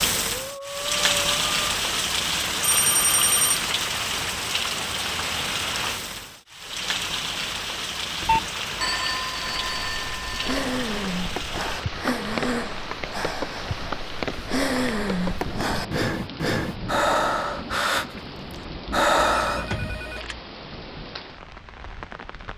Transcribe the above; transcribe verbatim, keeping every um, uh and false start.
(no speech)